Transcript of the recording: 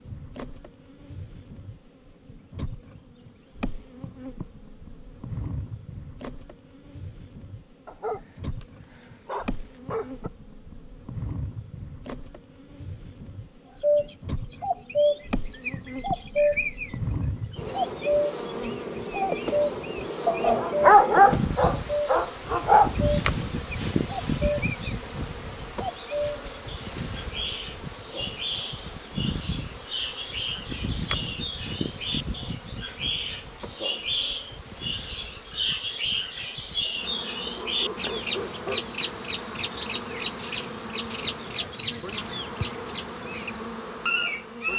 (no speech)